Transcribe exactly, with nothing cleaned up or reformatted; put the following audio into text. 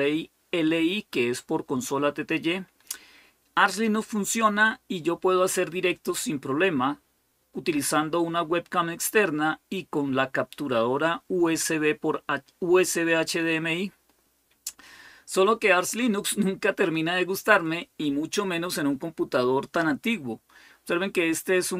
L I, que es por consola T T Y. Arch Linux funciona y yo puedo hacer directos sin problema utilizando una webcam externa y con la capturadora U S B por U S B H D M I. Solo que Arch Linux nunca termina de gustarme y mucho menos en un computador tan antiguo. Observen que este es un